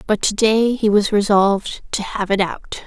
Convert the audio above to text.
But today he was resolved to have it out.